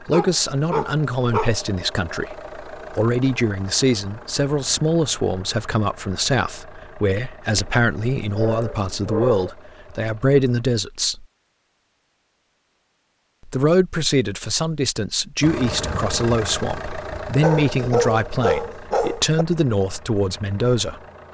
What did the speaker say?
Locusts are not an uncommon pest in this country. Already during the season, several smaller swarms have come up from the south, where, as apparently in all other parts of the world, they are bred in the deserts. The road proceeded for some distance due east across a low swamp. Then meeting the dry plain, it turned to the north towards Mendoza.